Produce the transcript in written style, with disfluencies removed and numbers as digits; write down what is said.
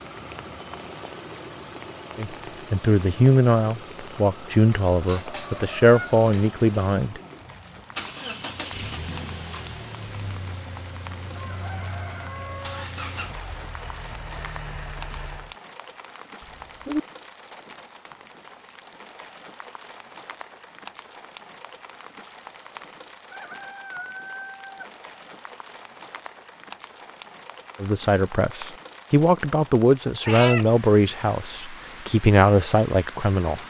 And through the human aisle walked June Tolliver, with the sheriff following meekly behind. Of the cider press. He walked about the woods that surrounded Melbury's house, keeping out of sight like a criminal.